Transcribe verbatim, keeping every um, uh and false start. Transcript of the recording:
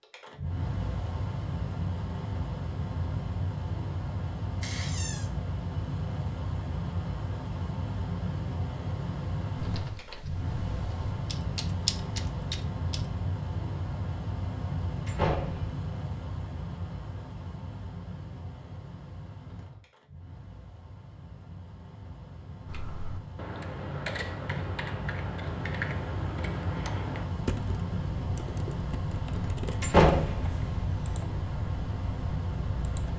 (no speech)